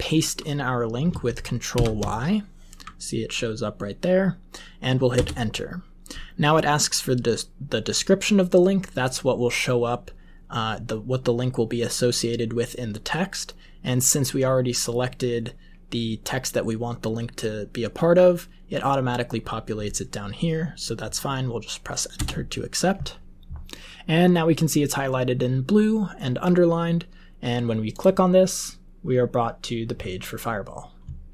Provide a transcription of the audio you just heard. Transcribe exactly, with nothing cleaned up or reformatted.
paste in our link with Control Y. See, it shows up right there, and we'll hit enter. Now it asks for the, the description of the link. That's what will show up, uh, the, what the link will be associated with in the text. And since we already selected the text that we want the link to be a part of, it automatically populates it down here. So that's fine. We'll just press enter to accept. And now we can see it's highlighted in blue and underlined. And when we click on this, we are brought to the page for Fireball.